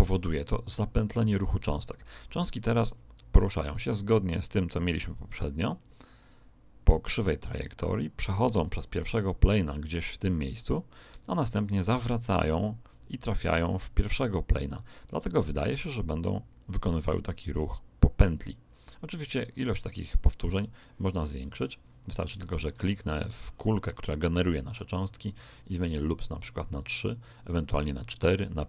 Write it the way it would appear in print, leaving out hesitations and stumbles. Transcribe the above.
powoduje to zapętlenie ruchu cząstek. Cząstki teraz poruszają się zgodnie z tym, co mieliśmy poprzednio, po krzywej trajektorii, przechodzą przez pierwszego plane'a gdzieś w tym miejscu, a następnie zawracają i trafiają w pierwszego plane'a. Dlatego wydaje się, że będą wykonywały taki ruch po pętli. Oczywiście ilość takich powtórzeń można zwiększyć. Wystarczy tylko, że kliknę w kulkę, która generuje nasze cząstki i zmienię loops na przykład na 3, ewentualnie na 4, na